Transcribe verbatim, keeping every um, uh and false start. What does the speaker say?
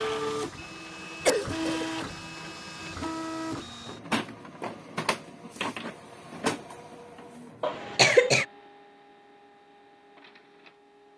(no speech)